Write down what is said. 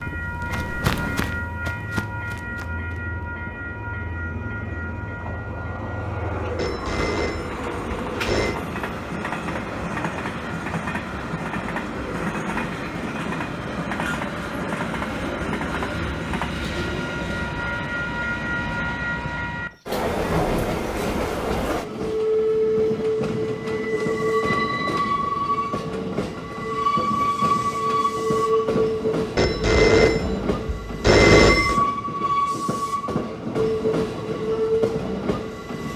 (no speech)